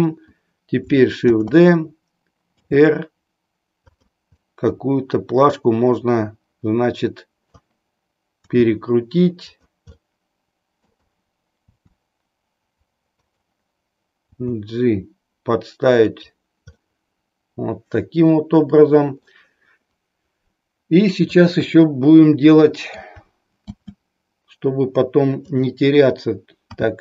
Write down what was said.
Теперь Shift-D, R. Какую-то плашку можно, значит, перекрутить. G подставить вот таким вот образом. И сейчас еще будем делать, чтобы потом не теряться. Так,